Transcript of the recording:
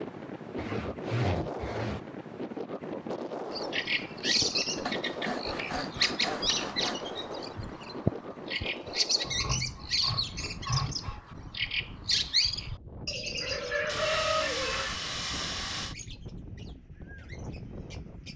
(no speech)